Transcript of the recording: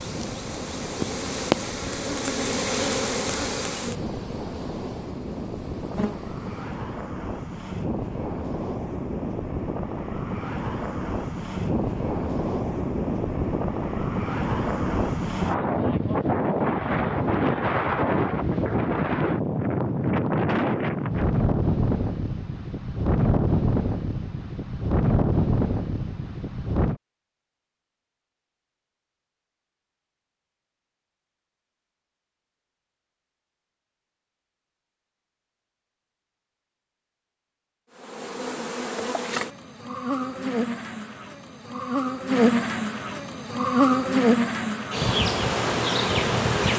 (no speech)